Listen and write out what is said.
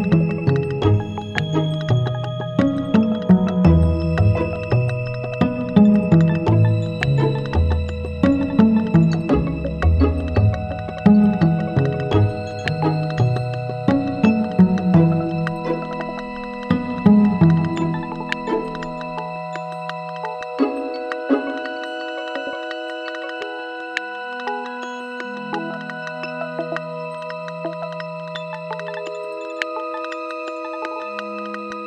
(no speech)